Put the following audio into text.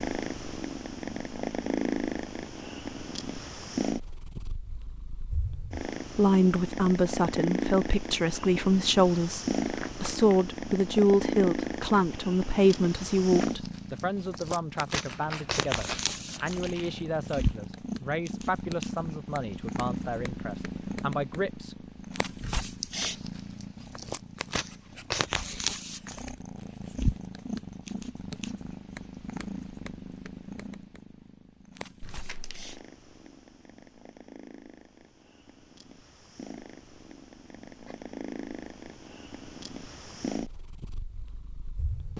Lined with amber satin fell picturesquely from his shoulders. A sword with a jewelled hilt clanked on the pavement as he walked. The Friends of the Rum Traffic have banded together, annually issue their circulars, raise fabulous sums of money to advance their interest, and by grips